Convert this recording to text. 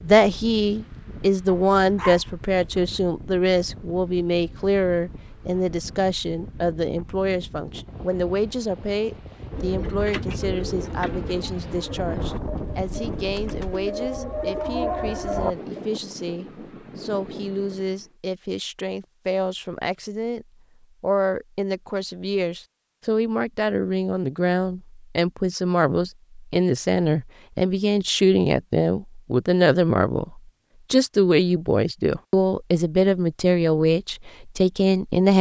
That he is the one best prepared to assume the risk will be made clearer in the discussion of the employer's function. When the wages are paid, the employer considers his obligations discharged. As he gains in wages, if he increases in efficiency, so he loses if his strength fails from accident or in the course of years. So he marked out a ring on the ground and put some marbles in the center and began shooting at them with another marble, just the way you boys do. Is a bit of material which, taken in the